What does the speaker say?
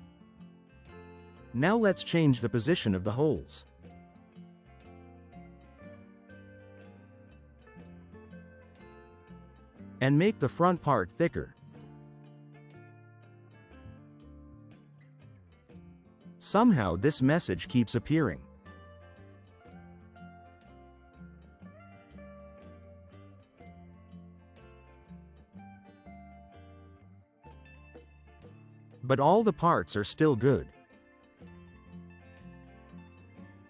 Now let's change the position of the holes. And make the front part thicker. Somehow this message keeps appearing. But all the parts are still good.